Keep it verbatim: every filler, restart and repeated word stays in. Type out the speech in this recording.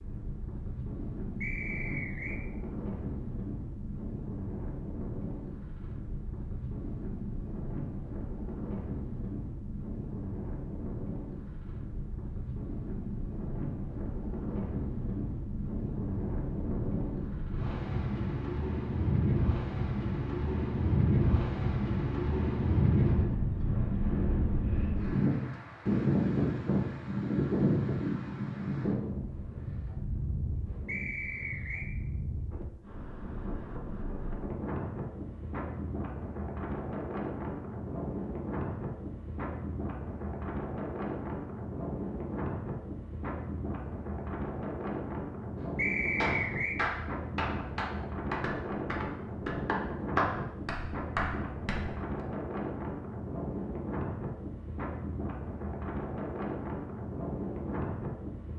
(no speech)